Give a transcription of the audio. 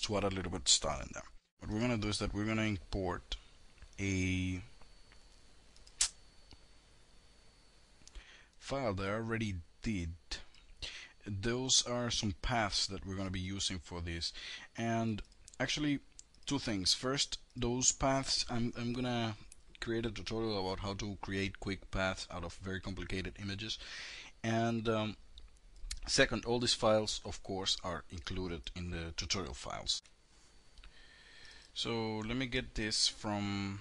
to add a little bit of style in there. What we're going to do is that we're going to import a file that I already did. Those are some paths that we're going to be using for this, and actually two things. First, those paths, I'm gonna create a tutorial about how to create quick paths out of very complicated images, and second, all these files of course are included in the tutorial files. So let me get this from